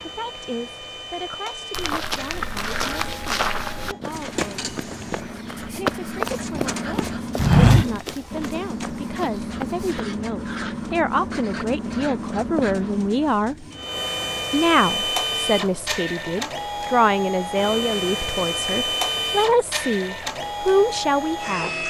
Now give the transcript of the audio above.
The fact is that a class to be looked down upon is necessary to all boys. And if the crickets were not boys, they could not keep them down, because, as everybody knows, they are often a great deal cleverer than we are. Now, said Miss Katydid, drawing an azalea leaf towards her, let us see. Whom shall we have?